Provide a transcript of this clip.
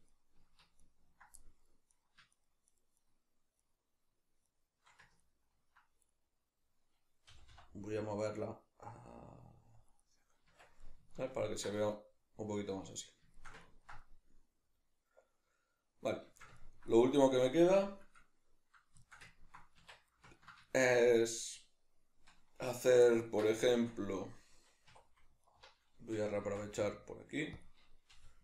Voy a moverla para que se vea un poquito más así. Vale, lo último que me queda es hacer, por ejemplo, voy a reaprovechar por aquí,